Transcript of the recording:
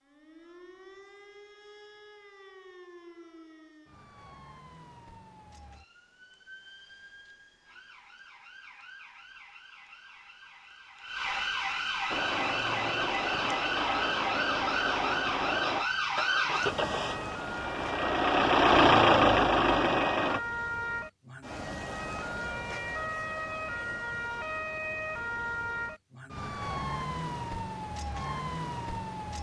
(no speech)